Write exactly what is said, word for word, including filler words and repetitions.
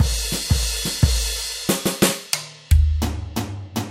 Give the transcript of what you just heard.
(no speech)